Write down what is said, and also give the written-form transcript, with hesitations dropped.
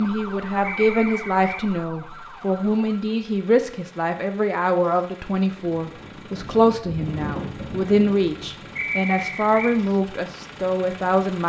he would have given his life to know, for whom indeed he risked his life every hour of the 24, was close to him now, within reach, and as far removed as though 1,000